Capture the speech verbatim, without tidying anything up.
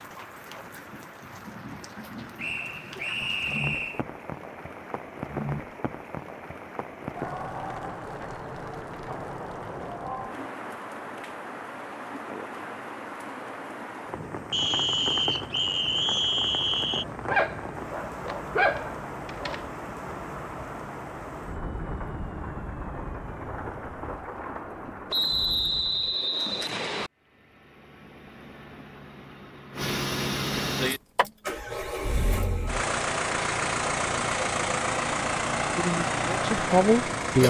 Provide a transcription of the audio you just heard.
Cover? Yeah.